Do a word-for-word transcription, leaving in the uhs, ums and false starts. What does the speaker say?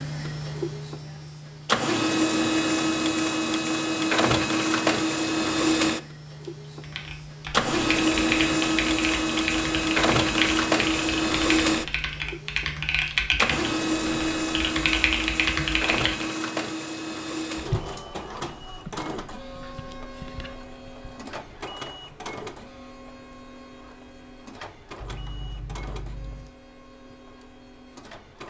(no speech)